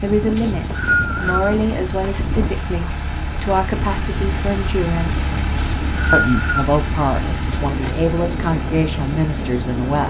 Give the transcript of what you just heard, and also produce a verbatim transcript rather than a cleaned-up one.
There is a limit, morally as well as physically, to our capacity for endurance. Martin of Oak Park was one of the ablest congregational ministers in the West.